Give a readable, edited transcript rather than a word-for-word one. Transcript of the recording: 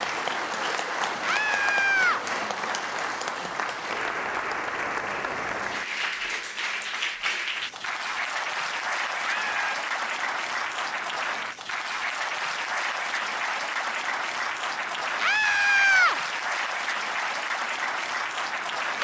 (no speech)